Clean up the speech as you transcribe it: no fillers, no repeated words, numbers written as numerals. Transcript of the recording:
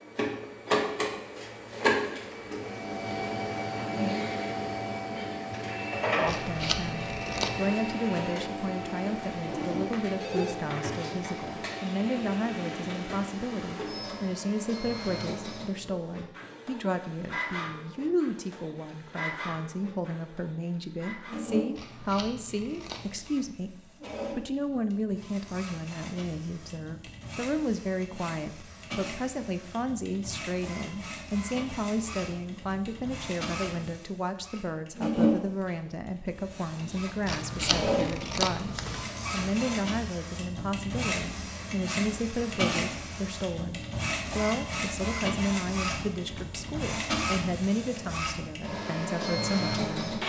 Off Grand Town. Going up to the window, she pointed triumphantly to the little bit of blue sky still visible. And mending the high roads is an impossibility, and as soon as they put up bridges, they're stolen. "You drive me a beautiful one," cried Phronsie, holding up her mangy bit. "See, Polly, see? Excuse me, but you know one really can't argue in that way," he observed. The room was very quiet, but presently Phronsie strayed in, and seeing Polly studying, climbed up in a chair by the window to watch the birds hop over the veranda and pick up worms in the grass beside the carriage drive. And mending the high roads is an impossibility, and as soon as they put up bridges, they're stolen. Well, this little cousin and I went to the district school, and had many good times together, friends I've heard so much about.